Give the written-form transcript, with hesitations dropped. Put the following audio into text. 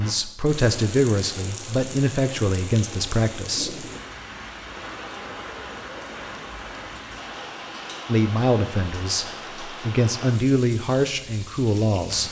protested vigorously but ineffectually against this practice. Mild offenders against unduly harsh and cruel laws.